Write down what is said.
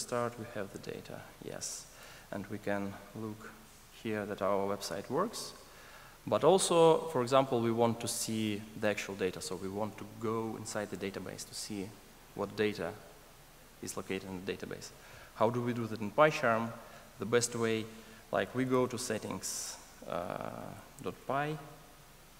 start, we have the data, yes. And we can look here that our website works. But also, for example, we want to see the actual data, so we want to go inside the database to see what data is located in the database. How do we do that in PyCharm? The best way, like we go to settings.py,